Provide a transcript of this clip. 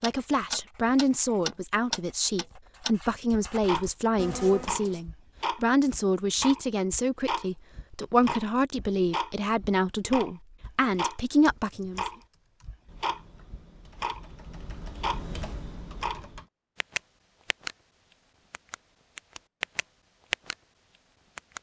Like a flash, Brandon's sword was out of its sheath, and Buckingham's blade was flying toward the ceiling. Brandon's sword was sheathed again so quickly that one could hardly believe it had been out at all, and, picking up Buckingham's,